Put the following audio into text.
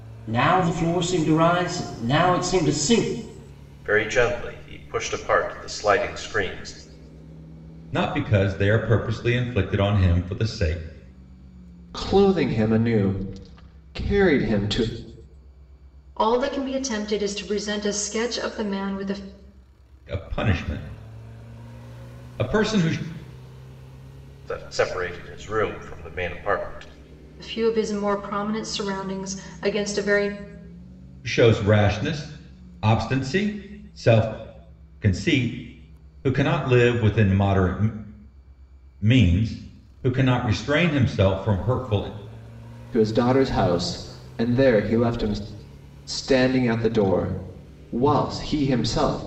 Now the floor seemed to rise, now it seemed to sink. Very gently, he pushed apart the sliding screens. Not because they are purposely inflicted on him for the sake. Clothing him anew, carried him to... All that can be attempted is to present a sketch of the man with a punishment. A person who... that separated his room from the main apartment. A few of his more prominent surroundings against a very... shows rashness, obstinacy, self-conceit, who cannot live within moderate means, who cannot restrain himself from hurtful... to his daughter's house, and there he left him standing at the door, whilst he himself